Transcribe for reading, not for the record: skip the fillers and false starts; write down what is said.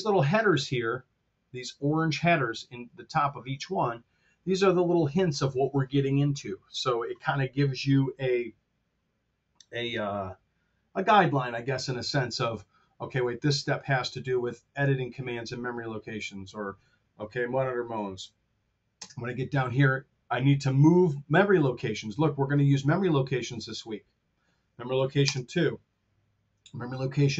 little headers here, these orange headers in the top of each one, these are the little hints of what we're getting into. So it kind of gives you a guideline, I guess, in a sense of, okay, wait, this step has to do with editing commands and memory locations, or, okay, monitor modes. When I get down here, I need to move memory locations. Look, we're going to use memory locations this week. Memory location 2, memory location